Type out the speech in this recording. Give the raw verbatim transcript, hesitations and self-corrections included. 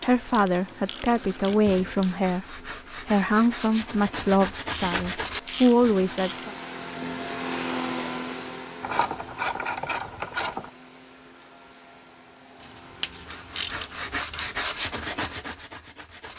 Her father had kept it away from her, her handsome, much-loved son, who always had